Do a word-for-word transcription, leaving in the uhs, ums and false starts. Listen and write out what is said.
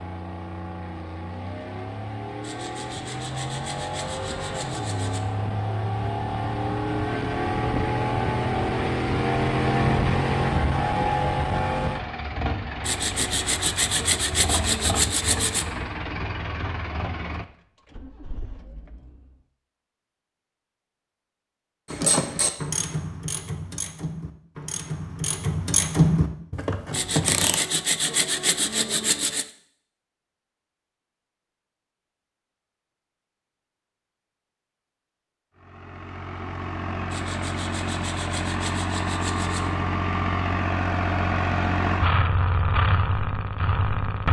(no speech)